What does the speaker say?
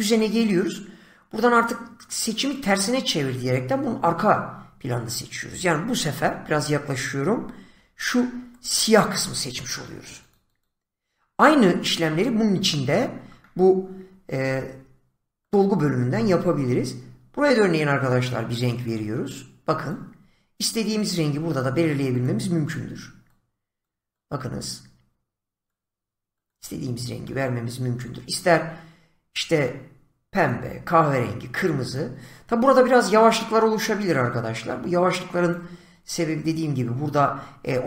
düzene geliyoruz. Buradan artık seçimi tersine çevir diyerekten bunun arka planını seçiyoruz. Yani bu sefer biraz yaklaşıyorum. Şu siyah kısmı seçmiş oluyoruz. Aynı işlemleri bunun içinde bu dolgu bölümünden yapabiliriz. Buraya da örneğin arkadaşlar bir renk veriyoruz. Bakın istediğimiz rengi burada da belirleyebilmemiz mümkündür. Bakınız. İstediğimiz rengi vermemiz mümkündür. İster işte pembe, kahverengi, kırmızı. Tabi burada biraz yavaşlıklar oluşabilir arkadaşlar. Bu yavaşlıkların sebebi dediğim gibi burada